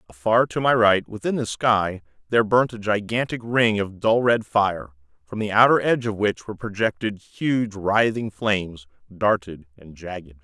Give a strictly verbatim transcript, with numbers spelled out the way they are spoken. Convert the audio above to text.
Far to my right, within the sky, there burnt a gigantic ring of dull red fire, from the outer edge of which were projected huge writhing flames, darted and jagged.